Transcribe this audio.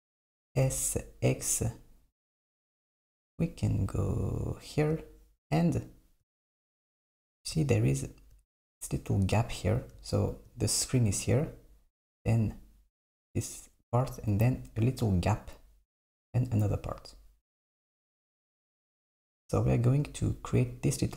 SX, we can go here and see there is this little gap here. So the screen is here, then this part, and then a little gap and another part. So we are going to create this little